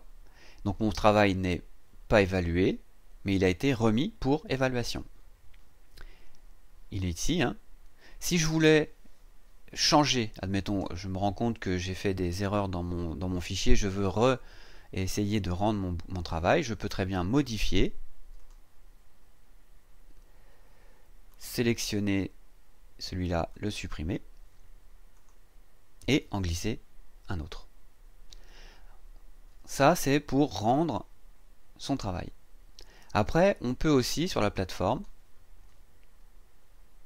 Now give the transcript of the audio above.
Donc mon travail n'est pas évalué, mais il a été remis pour évaluation. Il est ici. Si je voulais changer, admettons, je me rends compte que j'ai fait des erreurs dans mon fichier, je veux essayer de rendre mon travail, je peux très bien modifier, sélectionner celui-là, le supprimer, et en glisser un autre. Ça, c'est pour rendre son travail. Après, on peut aussi, sur la plateforme,